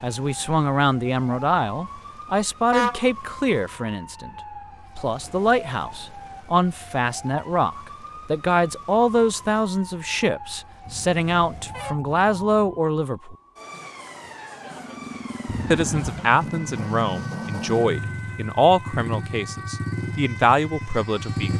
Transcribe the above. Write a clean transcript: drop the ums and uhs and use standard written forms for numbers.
As we swung around the Emerald Isle, I spotted Cape Clear for an instant, plus the lighthouse on Fastnet Rock that guides all those thousands of ships setting out from Glasgow or Liverpool. Citizens of Athens and Rome enjoyed, in all criminal cases, the invaluable privilege of being